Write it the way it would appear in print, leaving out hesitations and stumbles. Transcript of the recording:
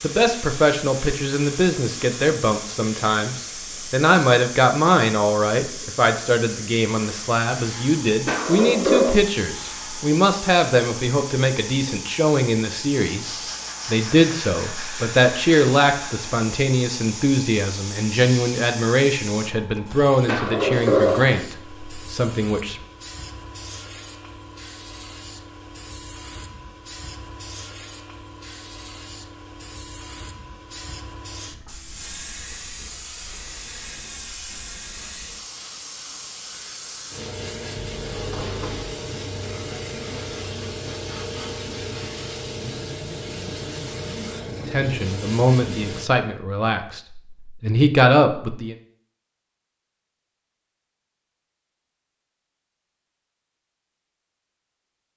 The best professional pitchers in the business get their bumps sometimes. And I might have got mine, all right, if I'd started the game on the slab as you did. We need 2 pitchers. We must have them if we hope to make a decent showing in the series. They did so, but that cheer lacked the spontaneous enthusiasm and genuine admiration which had been thrown into the cheering for Grant, something which tension the moment the excitement relaxed, and he got up with the